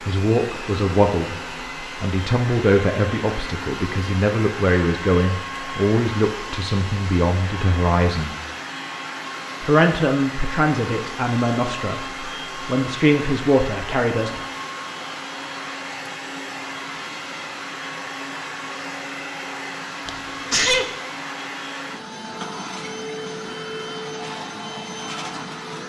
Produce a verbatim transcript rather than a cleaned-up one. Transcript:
His walk was a waddle, and he tumbled over every obstacle because he never looked where he was going, always looked to something beyond the horizon. Parentum protransivit anima nostra, when the stream of his water carried us